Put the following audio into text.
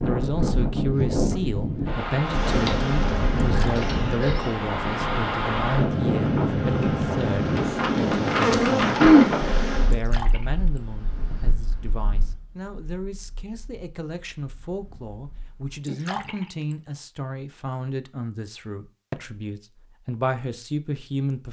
There is also a curious seal appended to it preserved in the record office dated the 9th year of Edward III, 1825, bearing the Man in the Moon as its device. Now, there is scarcely a collection of folklore which does not contain a story founded on this route attributes, and by her superhuman